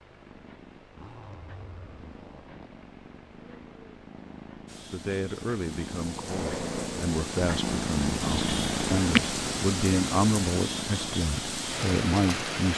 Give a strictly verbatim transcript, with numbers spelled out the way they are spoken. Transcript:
That they had early become cold, and were fast becoming hot, and this would be an honorable exploit, that it might be